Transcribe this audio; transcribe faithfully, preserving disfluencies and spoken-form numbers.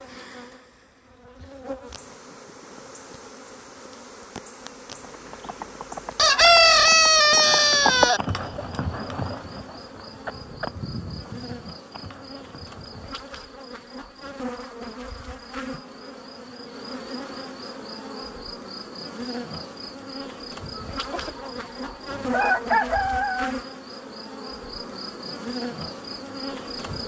(no speech)